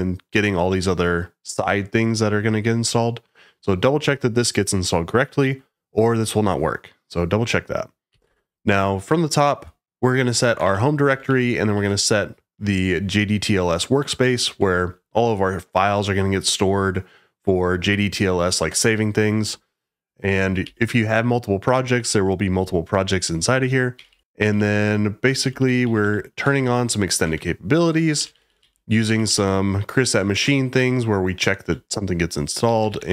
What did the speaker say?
and getting all these other side things that are going to get installed. So double check that this gets installed correctly, or this will not work. So double check that. Now from the top, we're going to set our home directory, and then we're going to set the JDTLS workspace where all of our files are going to get stored for JDTLS, like saving things. And if you have multiple projects, there will be multiple projects inside of here. And then basically we're turning on some extended capabilities using some Chris at Machine things where we check that something gets installed